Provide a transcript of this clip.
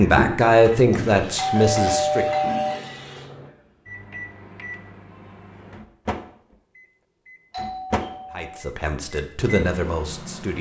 Back, I think that Mrs. Strickland... Heights of Hampstead to the nethermost studio.